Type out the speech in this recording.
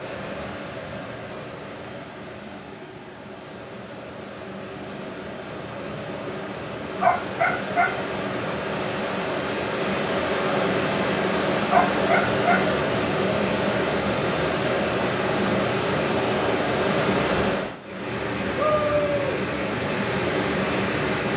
(no speech)